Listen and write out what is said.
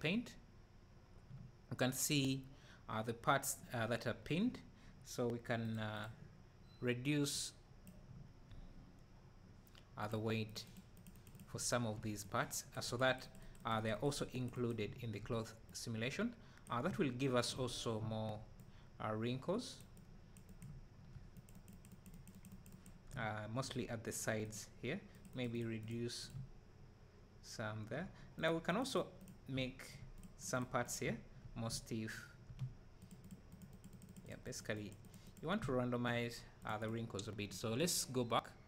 paint. You can see the parts that are pinned, so we can reduce the weight for some of these parts so that they are also included in the cloth simulation. That will give us also more wrinkles, mostly at the sides here. Maybe reduce some there. Now we can also make some parts here more stiff. Yeah, basically you want to randomize the wrinkles a bit. So let's go back